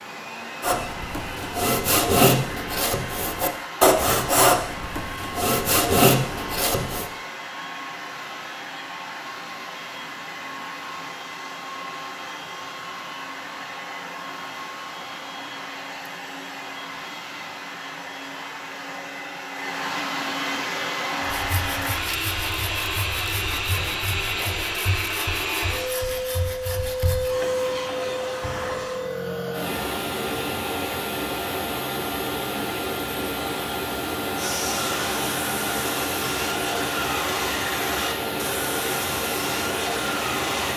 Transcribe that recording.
(no speech)